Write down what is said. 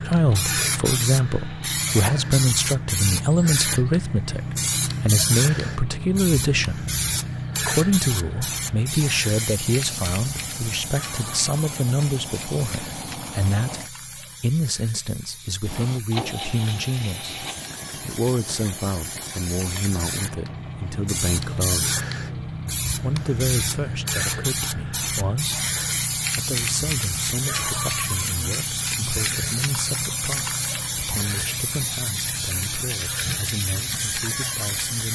child, for example, who has been instructed in the elements of arithmetic and has made a particular addition, according to rule, may be assured that he has found with respect to the sum of the numbers before him, and that, in this instance, is within the reach of human genius. It wore itself out and wore him out with it until the bank closed. One of the very first that occurred to me was that there is seldom so much perfection in works composed of many separate parts upon which different hands have been employed as in those completed by a single